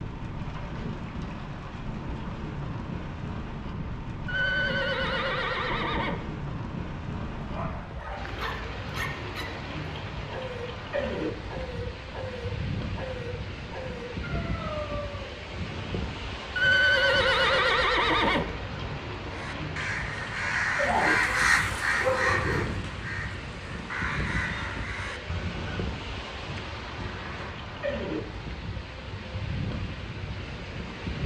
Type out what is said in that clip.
(no speech)